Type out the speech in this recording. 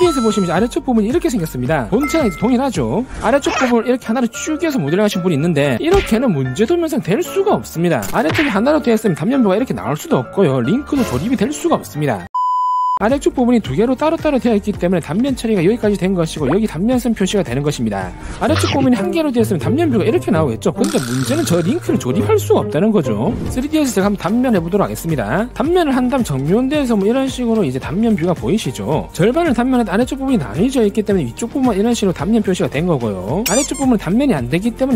여기에서 보시면 아래쪽 부분이 이렇게 생겼습니다. 본체는 이제 동일하죠. 아래쪽 부분을 이렇게 하나로 쭉 해서 모델링 하신 분이 있는데 이렇게는 문제 도면상 될 수가 없습니다. 아래쪽이 하나로 되어 있으면 단면부가 이렇게 나올 수도 없고요. 링크도 조립이 될 수가 없습니다. 아래쪽 부분이 두 개로 따로따로 되어 있기 때문에 단면 처리가 여기까지 된 것이고 여기 단면선 표시가 되는 것입니다. 아래쪽 부분이 한 개로 되어 있으면 단면뷰가 이렇게 나오겠죠. 근데 문제는 저 링크를 조립할 수가 없다는 거죠. 3D에서 제가 한번 단면 해보도록 하겠습니다. 단면을 한 다음 정면대에서 뭐 이런 식으로 이제 단면뷰가 보이시죠. 절반을 단면에 아래쪽 부분이 나뉘어져 있기 때문에 위쪽 부분만 이런 식으로 단면 표시가 된 거고요. 아래쪽 부분은 단면이 안 되기 때문에